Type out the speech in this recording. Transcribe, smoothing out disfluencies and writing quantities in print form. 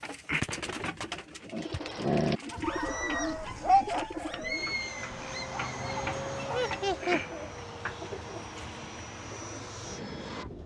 (no speech)